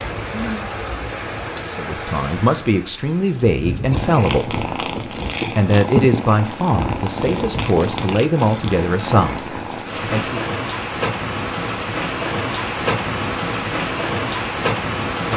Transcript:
So this kind must be extremely vague and fallible, and that it is by far the safest course to lay them altogether aside, and to